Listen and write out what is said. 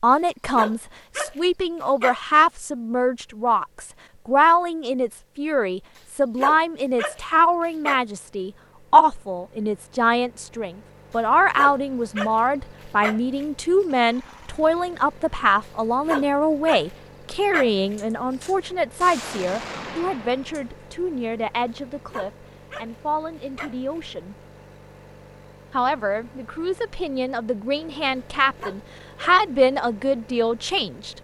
On it comes, sweeping over half-submerged rocks, growling in its fury, sublime in its towering majesty, awful in its giant strength. But our outing was marred by meeting two men toiling up the path along a narrow way, carrying an unfortunate sightseer who had ventured too near the edge of the cliff and fallen into the ocean. However, the crew's opinion of the green-hand captain had been a good deal changed.